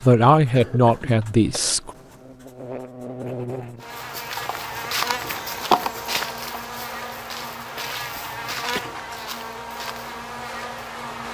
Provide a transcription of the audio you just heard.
But I had not had this.